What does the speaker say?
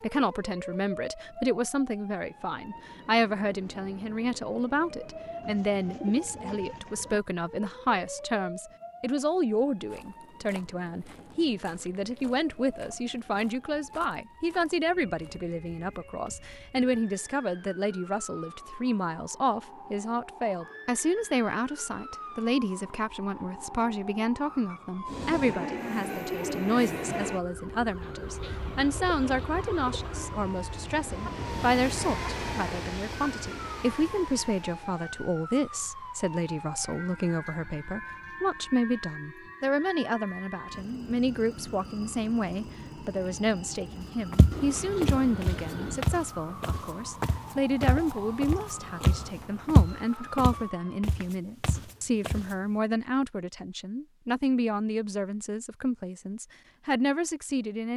I cannot pretend to remember it, but it was something very fine. I overheard him telling Henrietta all about it, and then Miss Elliot was spoken of in the highest terms. It was all your doing. Turning to Anne, he fancied that if you went with us, he should find you close by. He fancied everybody to be living in Uppercross, and when he discovered that Lady Russell lived 3 miles off, his heart failed. As soon as they were out of sight, the ladies of Captain Wentworth's party began talking of them. Everybody has their taste in noises, as well as in other matters, and sounds are quite innocuous, or most distressing, by their sort rather than their quantity. If we can persuade your father to all this, said Lady Russell, looking over her paper, much may be done. There were many other men about him, many groups walking the same way, but there was no mistaking him. He soon joined them again, successful, of course. Lady Dalrymple would be most happy to take them home, and would call for them in a few minutes. Received from her more than outward attention, nothing beyond the observances of complaisance, had never succeeded in